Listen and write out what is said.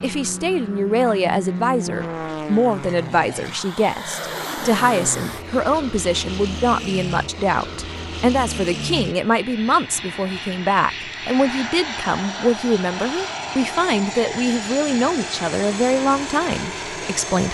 If he stayed in Euralia as advisor, more than advisor, she guessed, to Hyacinth, her own position would not be in much doubt. And as for the king, it might be months before he came back. And when he did come, would he remember her? We find that we have really known each other a very long time, explained